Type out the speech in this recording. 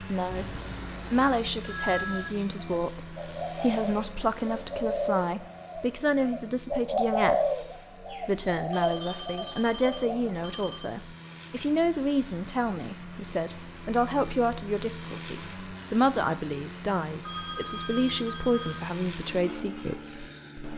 No. Mallow shook his head and resumed his walk. He has not pluck enough to kill a fly. Because I know he's a dissipated young ass, returned Mallow roughly, and I dare say you know it also. If you know the reason, tell me, he said, and I'll help you out of your difficulties. The mother, I believe, died. It was believed she was poisoned for having betrayed secrets.